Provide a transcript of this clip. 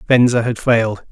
Venza had failed.